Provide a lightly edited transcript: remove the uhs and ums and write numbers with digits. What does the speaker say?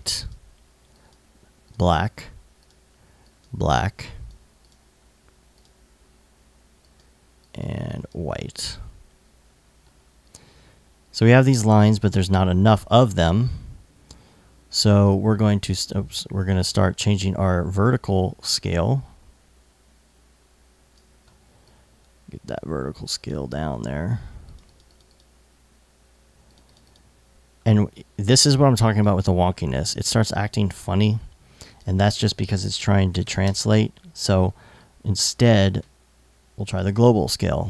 white, black, black, and white. So we have these lines, but there's not enough of them. So we're going to start changing our vertical scale. Get that vertical scale down there. And this is what I'm talking about with the wonkiness. It starts acting funny, and that's just because it's trying to translate. So instead, we'll try the global scale.